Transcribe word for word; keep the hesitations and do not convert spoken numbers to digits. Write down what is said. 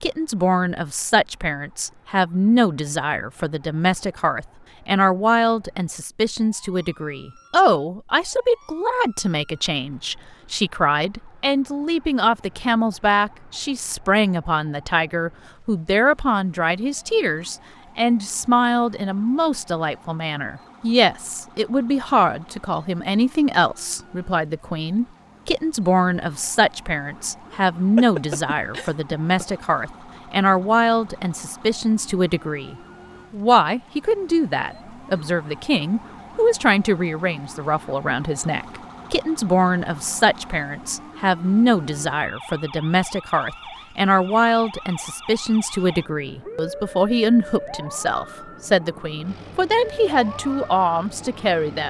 Kittens born of such parents have no desire for the domestic hearth and are wild and suspicious to a degree. "Oh, I shall be glad to make a change," she cried, and leaping off the camel's back, she sprang upon the tiger, who thereupon dried his tears and smiled in a most delightful manner. "Yes, it would be hard to call him anything else," replied the queen. "Kittens born of such parents have no desire for the domestic hearth and are wild and suspicious to a degree." "Why, he couldn't do that," observed the king, who was trying to rearrange the ruffle around his neck. "Kittens born of such parents have no desire for the domestic hearth and are wild and suspicious to a degree." "It was before he unhooked himself," said the queen, "for then he had two arms to carry them.